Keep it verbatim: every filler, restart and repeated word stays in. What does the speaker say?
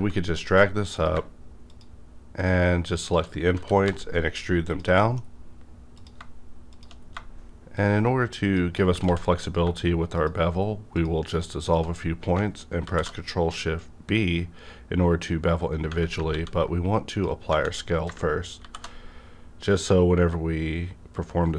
We could just drag this up and just select the endpoints and extrude them down. And in order to give us more flexibility with our bevel, we will just dissolve a few points and press control shift B in order to bevel individually, but we want to apply our scale first, just so whenever we perform the